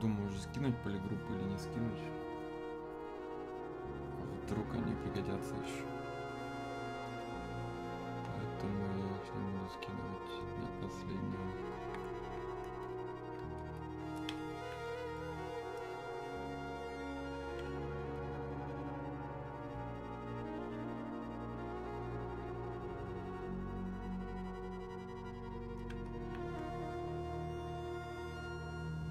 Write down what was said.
Думаю, уже скинуть полигруппу или не скинуть. Вдруг они пригодятся еще. Поэтому я их не буду скидывать на последнюю.